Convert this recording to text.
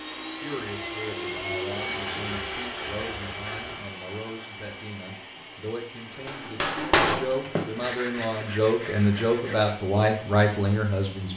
furiously at the dialogue between Rose and Han. Rose, Bettina, though it contained the cheap joke, the mother-in-law joke, and the joke about the wife rifling her husband's